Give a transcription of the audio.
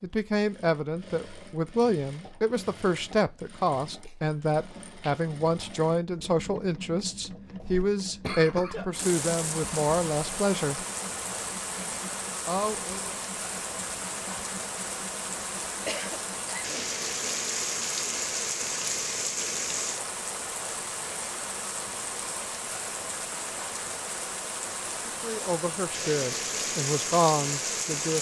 It became evident that with William, it was the first step that cost, and that, having once joined in social interests, he was able to pursue them with more or less pleasure. Over her spirit, and was gone to do